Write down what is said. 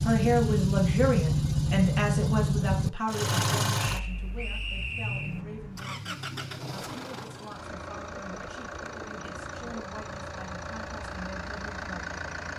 Her hair was luxuriant, and as it was without the powder that was fashion to wear, it fell in raven black. Its locks had fallen on her cheek, giving its chilling whiteness by the contrast in their vivid color.